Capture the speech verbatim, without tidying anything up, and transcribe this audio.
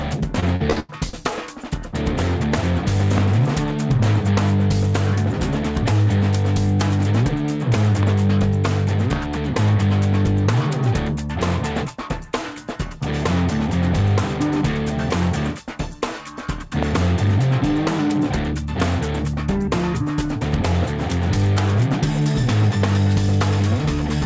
(no speech)